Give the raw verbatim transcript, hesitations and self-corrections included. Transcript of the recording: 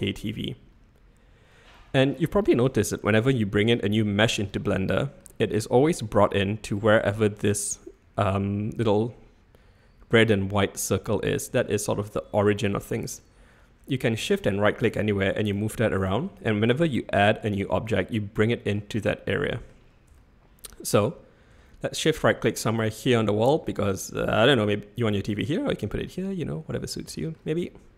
A T V. And you've probably noticed that whenever you bring in a new mesh into Blender, it is always brought in to wherever this um, little red and white circle is. That is sort of the origin of things. You can shift and right click anywhere and you move that around. And whenever you add a new object, you bring it into that area. So let's shift right click somewhere here on the wall because uh, I don't know, maybe you want your T V here, or you can put it here, you know, whatever suits you. Maybe